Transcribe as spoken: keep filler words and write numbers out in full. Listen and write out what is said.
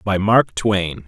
by Mark Twain.